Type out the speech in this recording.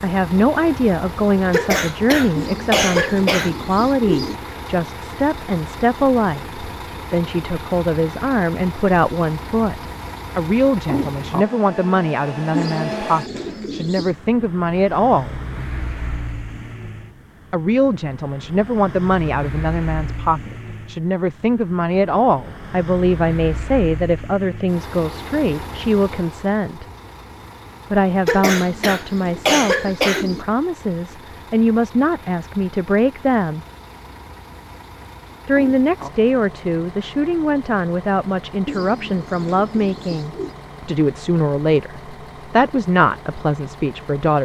I have no idea of going on such a journey except on terms of equality, just step and step alike. Then she took hold of his arm and put out one foot. A real gentleman should never want the money out of another man's pocket, should never think of money at all. A real gentleman should never want the money out of another man's pocket, should never think of money at all. I believe I may say that if other things go straight, she will consent. But I have bound myself to myself by certain promises, and you must not ask me to break them. During the next day or two, the shooting went on without much interruption from love-making. To do it sooner or later. That was not a pleasant speech for a daughter